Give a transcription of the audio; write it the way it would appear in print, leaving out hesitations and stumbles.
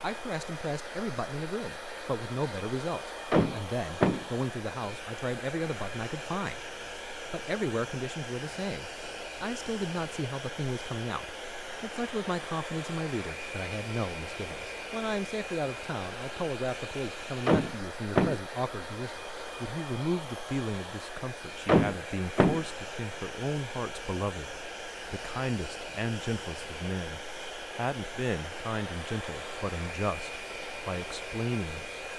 I pressed and pressed every button in the room, but with no better results. And then, going through the house, I tried every other button I could find. But everywhere conditions were the same. I still did not see how the thing was coming out. But such was my confidence in my leader that I had no misgivings. When I am safely out of town, I telegraphed the police to come and rescue you from your present awkward position. Would you remove the feeling of discomfort she had at being forced to think her own heart's beloved, the kindest and gentlest of men, hadn't been kind and gentle, but unjust, by explaining